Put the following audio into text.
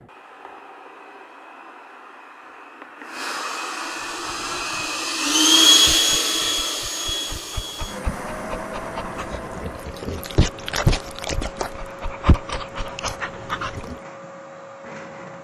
(no speech)